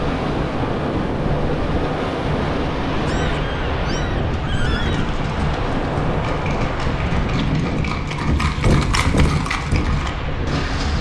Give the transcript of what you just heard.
(no speech)